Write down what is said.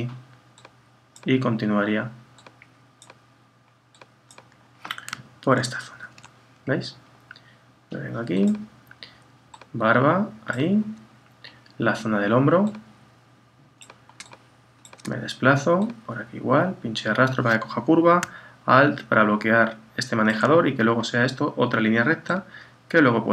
y continuaría por esta zona. ¿Veis? Me vengo aquí, barba, ahí, la zona del hombro, me desplazo, por aquí igual, pinche arrastro para que coja curva, Alt para bloquear este manejador y que luego sea esto otra línea recta que luego puedo